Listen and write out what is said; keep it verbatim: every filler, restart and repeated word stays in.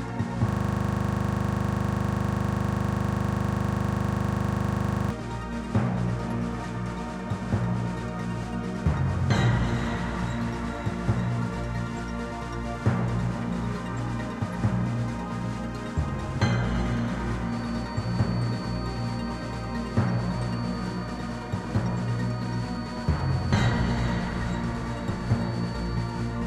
(no speech)